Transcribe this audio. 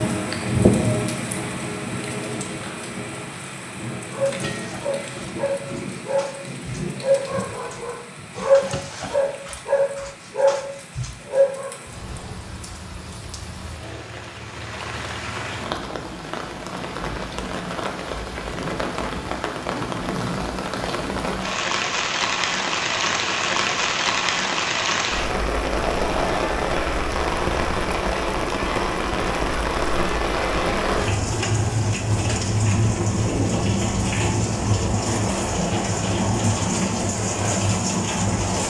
(no speech)